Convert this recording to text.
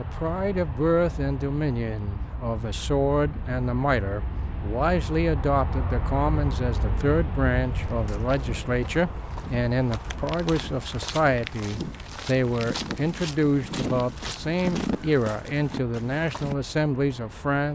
pride of birth and dominion, of the sword and the mitre, wisely adopted the Commons as the third branch of the legislature, and in the progress of society they were introduced about the same era into the national assemblies of France